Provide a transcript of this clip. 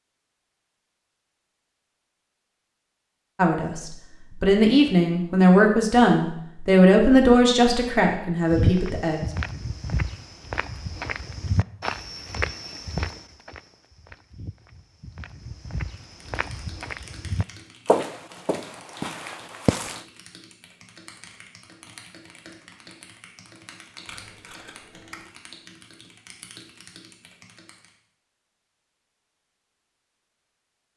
Flower dust. But in the evening, when their work was done, they would open the doors just a crack and have a peep at the eggs.